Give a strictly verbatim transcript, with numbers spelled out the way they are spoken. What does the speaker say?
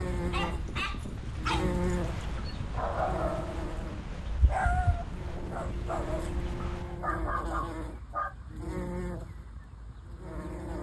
(no speech)